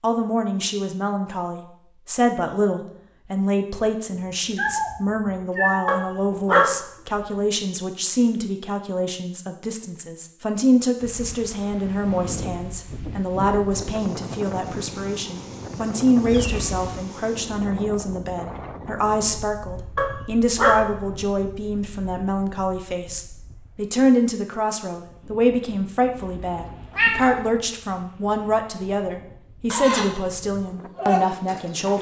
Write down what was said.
All the morning she was melancholy, said but little, and laid plaits in her sheets, murmuring the while in a low voice calculations which seemed to be calculations of distances. Fantine took the sister's hand in her moist hands, and the latter was pained to feel that perspiration. Fantine raised herself and crouched on her heels in the bed. Her eyes sparkled; indescribable joy beamed from that melancholy face. They turned into the cross road; the way became frightfully bad; the cart lurched from one rut to the other. He said to the postilion:— "Enough neck and shoulders.